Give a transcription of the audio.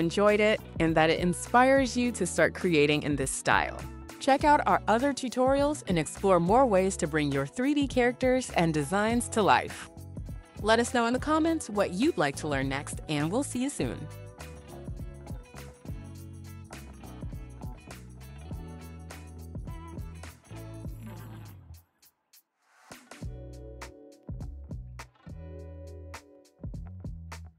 enjoyed it and that it inspires you to start creating in this style. Check out our other tutorials and explore more ways to bring your 3D characters and designs to life. Let us know in the comments what you'd like to learn next, and we'll see you soon.